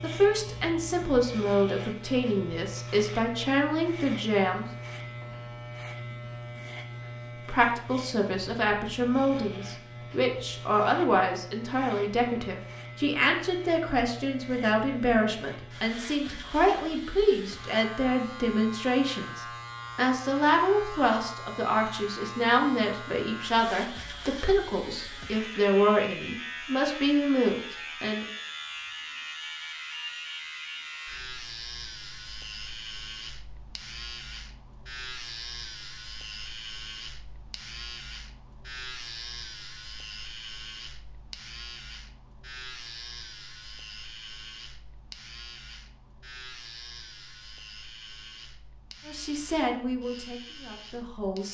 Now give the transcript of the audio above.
The first and simplest mode of obtaining this is by channeling the JAM practical service of aperture moldings, which are otherwise entirely decorative. She answered their questions without embarrassment, and seemed quietly pleased at their demonstrations. As the lateral thrust of the arches is now met by each other, the pinnacles, if there were any, must be removed, and she said, "We will take up the whole